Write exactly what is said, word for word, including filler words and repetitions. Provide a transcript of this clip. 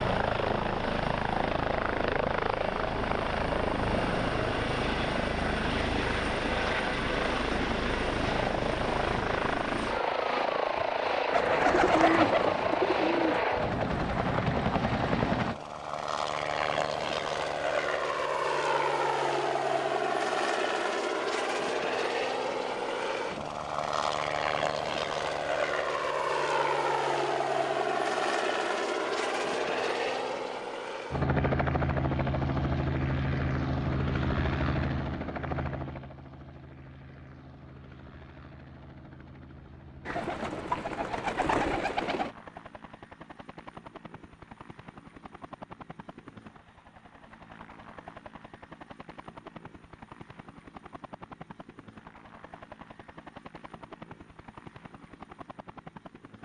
(no speech)